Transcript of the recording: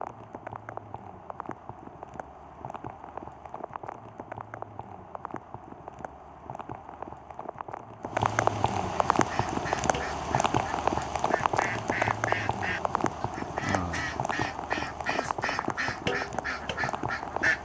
(no speech)